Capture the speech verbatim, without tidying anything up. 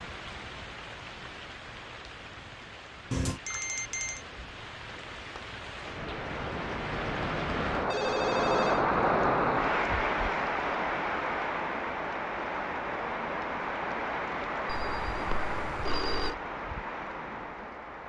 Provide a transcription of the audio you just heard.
(no speech)